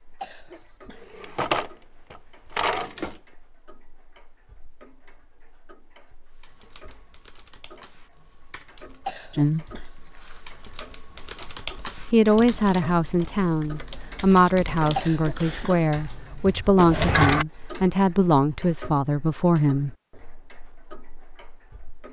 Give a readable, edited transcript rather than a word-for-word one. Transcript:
He had always had a house in town, a moderate house in Berkeley Square, which belonged to him and had belonged to his father before him.